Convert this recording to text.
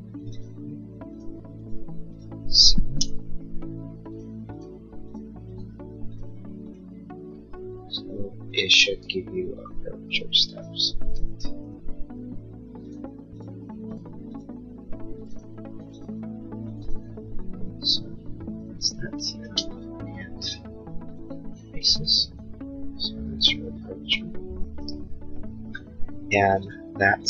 So it should give you a curvature steps. So that's that. And faces. So that's your curvature. And that